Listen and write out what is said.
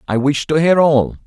I wish to hear all.